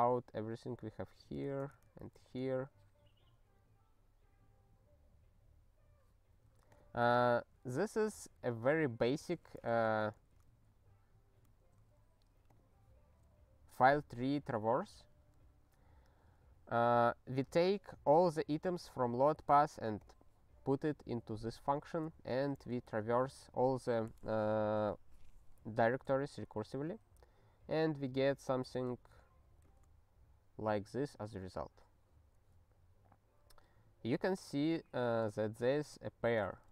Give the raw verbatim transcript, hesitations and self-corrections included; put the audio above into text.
out everything we have here and here. Uh, this is a very basic uh, file tree traverse. Uh, we take all the items from load path and put it into this function, and we traverse all the uh, directories recursively, and we get something like this as a result. You can see uh, that there's a pair